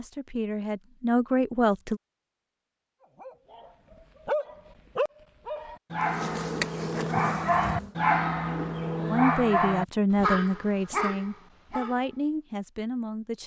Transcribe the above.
Master Peter had no great wealth to one baby after another in the grave, saying, "The lightning has been among the